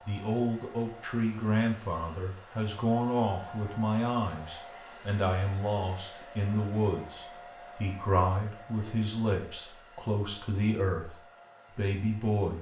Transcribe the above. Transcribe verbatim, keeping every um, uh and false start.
The old oak tree grandfather has gone off with my eyes, and I am lost in the woods," he cried with his lips close to the earth. "Baby boy!"